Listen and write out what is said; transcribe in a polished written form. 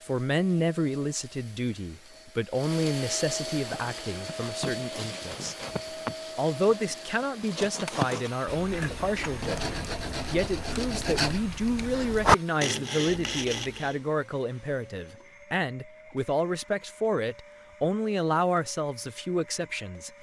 For men never elicited duty, but only a necessity of acting from a certain interest. Although this cannot be justified in our own impartial judgment, yet it proves that we do really recognize the validity of the categorical imperative, and, with all respect for it, only allow ourselves a few exceptions,